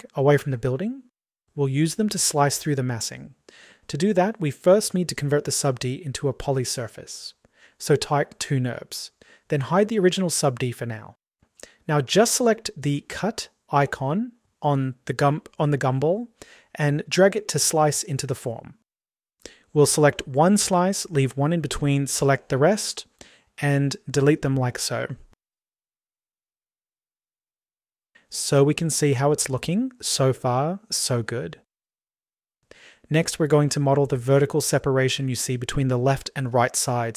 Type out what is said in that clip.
back away from the building, we'll use them to slice through the massing. To do that, we first need to convert the sub-D into a poly surface. So type 2 NURBS. Then hide the original sub-D for now. Now just select the cut icon on the gumball and drag it to slice into the form. We'll select one slice, leave one in between, select the rest, and delete them like so. So we can see how it's looking. So far, so good. Next, we're going to model the vertical separation you see between the left and right sides